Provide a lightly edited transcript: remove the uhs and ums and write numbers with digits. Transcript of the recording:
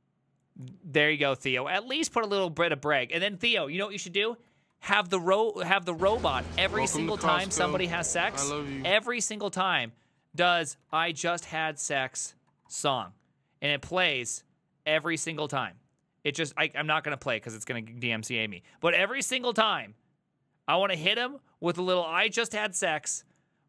There you go, Theo. At least put a little bit of brag. And then, Theo, you know what you should do? Have the robot every single time somebody has sex. I love you. Every single time does "I just had sex" song, and it plays every single time. It just I'm not gonna play because it's gonna DMCA me. But every single time, I want to hit him with a little "I just had sex"